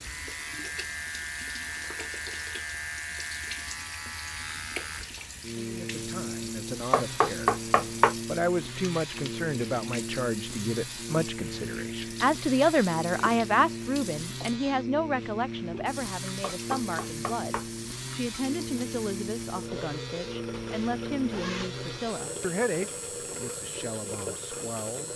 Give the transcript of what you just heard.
At the time as an honest pair, but I was too much concerned about my charge to give it much consideration. As to the other matter, I have asked Reuben, and he has no recollection of ever having made a thumb mark in blood. She attended to Miss Elizabeth off the gun stitch, and left him to amuse Priscilla. Her headache, Mrs. Shallabon squalled.